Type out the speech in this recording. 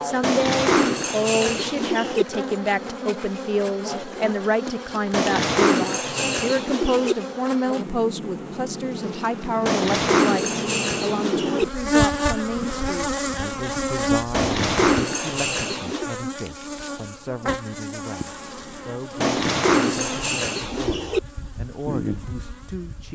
Someday, oh, she'd have to take him back to open fields and the right to climb about tree rocks. They were composed of ornamental posts with clusters of high-powered electric lights along 2 or 3 blocks on Main Street. This bizarre and electric at a fish from several meters away, so great was the electric order, an organ whose 2 chief